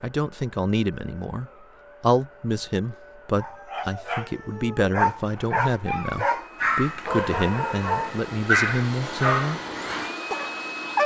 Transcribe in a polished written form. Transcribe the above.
I don't think I'll need him anymore. I'll miss him, but I think it would be better if I don't have him now. Be good to him, and let me visit him once in a while."